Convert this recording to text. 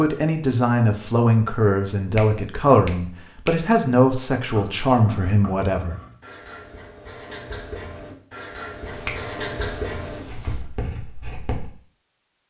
any design of flowing curves and delicate coloring, but it has no sexual charm for him whatever.